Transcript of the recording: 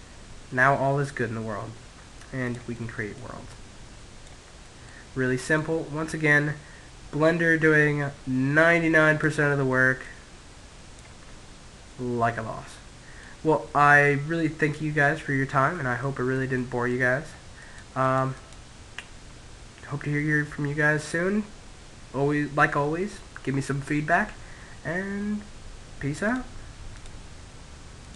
Now all is good in the world, and we can create worlds. Really simple. Once again, Blender doing 99% of the work like a boss. Well, I really thank you guys for your time, and I hope I really didn't bore you guys. Hope to hear from you guys soon. Like always, give me some feedback, and peace out.